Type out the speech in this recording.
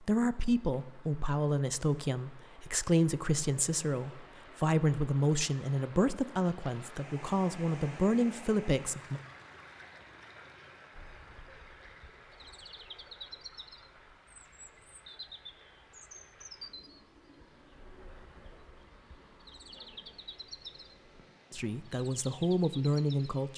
There are people, O Paula Nestocium, exclaims a Christian Cicero, vibrant with emotion and in a burst of eloquence that recalls one of the burning philippics of that was the home of learning and culture.